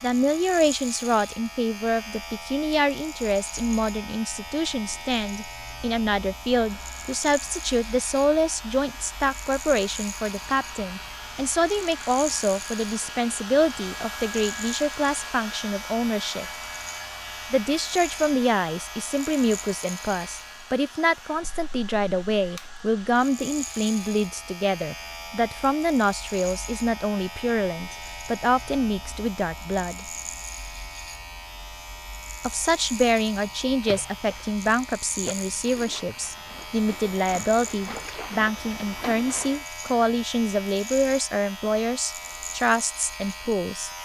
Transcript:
The ameliorations wrought in favor of the pecuniary interests in modern institutions tend, in another field, to substitute the soulless joint stock corporation for the captain, and so they make also for the dispensability of the great leisure class function of ownership. The discharge from the eyes is simply mucus and pus, but if not constantly dried away, will gum the inflamed lids together. That from the nostrils is not only purulent, but often mixed with dark blood. Of such bearing are changes affecting bankruptcy and receiverships, limited liability, banking and currency, coalitions of laborers or employers, trusts and pools.